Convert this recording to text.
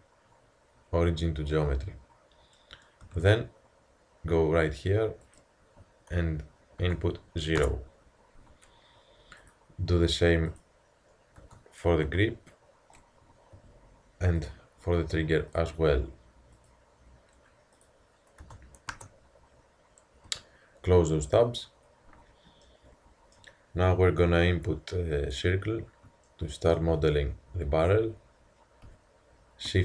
origin to geometry. Then go right here and input 0. Do the same for the grip and for the trigger as well. Close those tabs. Now we're gonna input a circle to start modeling the barrel.